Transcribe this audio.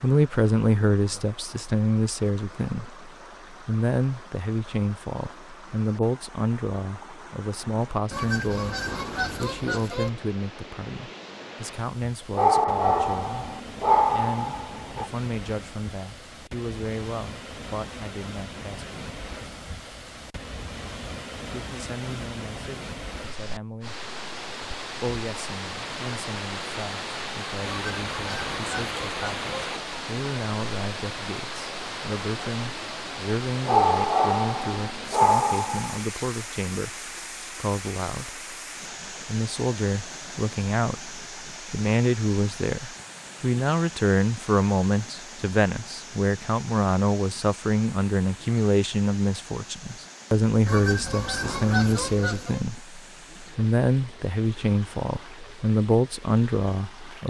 when we presently heard his steps descending the stairs within, and then the heavy chain fall, and the bolts undraw of a small postern door, which he opened to admit the party. His countenance was all joy, and, if one may judge from that, he was very well, but I did not ask him. "Did he send me no message?" said Emily. "Oh yes, Senor, and something fast," replied Ludovico, who searched his pockets. They were now arrived at the gates. Roberta, observing the light glimmering through a small casement of the porter's chamber, called aloud, and the soldier, looking out, demanded who was there. We now return for a moment to Venice, where Count Morano was suffering under an accumulation of misfortunes. Presently heard his steps descending the stairs within, and then the heavy chain fall, and the bolts undraw